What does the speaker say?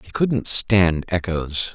He couldn't stand echoes.